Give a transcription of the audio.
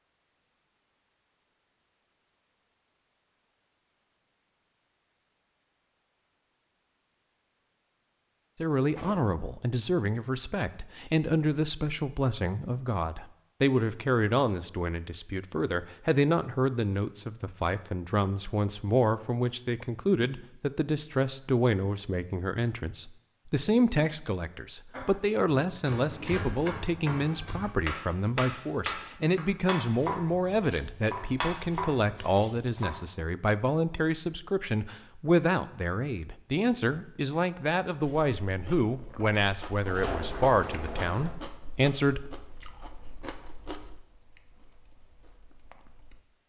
They're really honorable and deserving of respect, and under the special blessing of God. They would have carried on this duenna dispute further, had they not heard the notes of the fife and drums once more, from which they concluded that the distressed duenna was making her entrance. The same tax collectors, but they are less and less capable of taking men's property from them by force, and it becomes more and more evident that people can collect all that is necessary by voluntary subscription without their aid. The answer is like that of the wise man who, when asked whether it was far to the town, answered,